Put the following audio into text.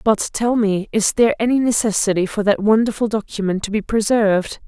But tell me, is there any necessity for that wonderful document to be preserved?